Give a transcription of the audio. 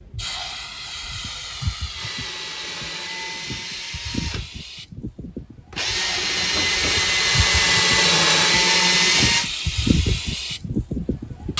(no speech)